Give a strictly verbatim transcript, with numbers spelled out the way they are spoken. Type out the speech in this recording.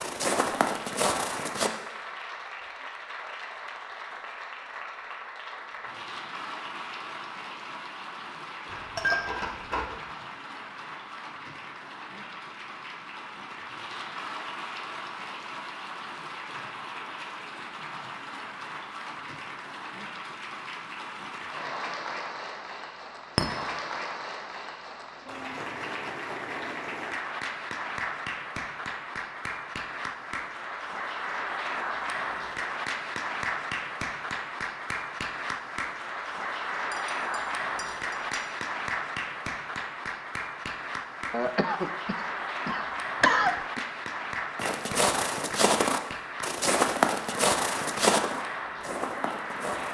(no speech)